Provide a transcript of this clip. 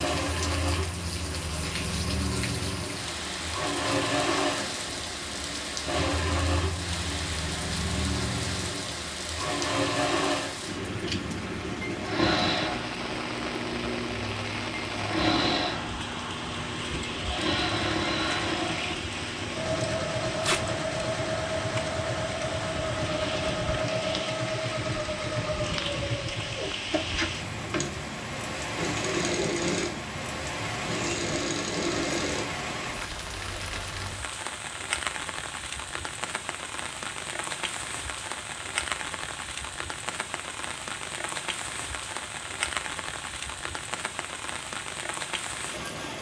(no speech)